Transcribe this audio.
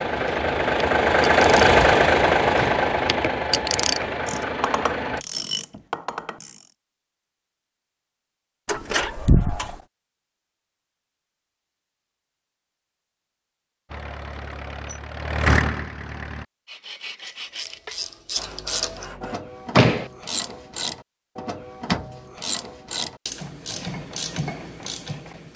(no speech)